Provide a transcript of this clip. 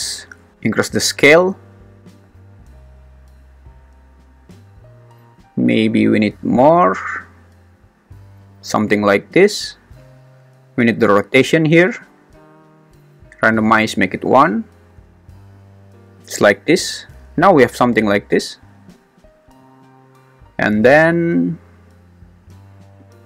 increase the scale. Maybe we need more, something like this. We need the rotation here. Randomize, make it 1. It's like this. Now we have something like this. And then